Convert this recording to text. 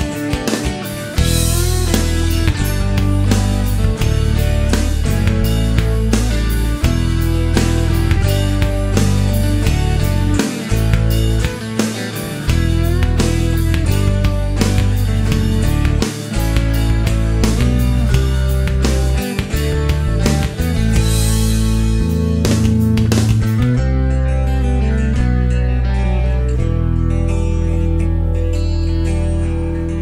(no speech)